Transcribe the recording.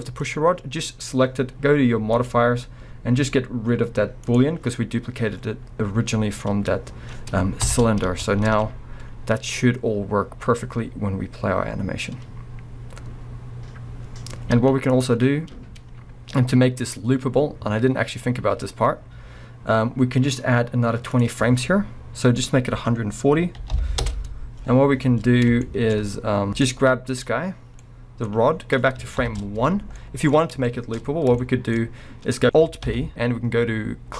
the pusher rod, just select it, go to your modifiers, and just get rid of that boolean because we duplicated it originally from that cylinder. So now that should all work perfectly when we play our animation. And what we can also do, and to make this loopable, and I didn't actually think about this part, we can just add another 20 frames here. So just make it 140. And what we can do is just grab this guy, the rod, go back to frame 1. If you wanted to make it loopable, what we could do is go Alt-P, and we can go to